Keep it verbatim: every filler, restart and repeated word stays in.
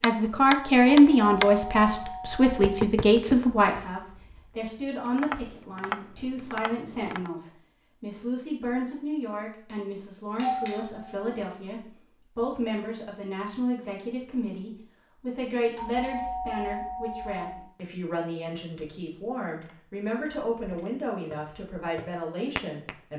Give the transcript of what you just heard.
As the car carrying the envoys passed swiftly through the gates of the White House, there stood on the picket line two silent sentinels, Miss Lucy Burns of New York and Missus Lawrence Lewis of Philadelphia, both members of the National Executive Committee, with a great lettered banner which read, "If you run the engine to keep warm, remember to open a window enough to provide ventilation and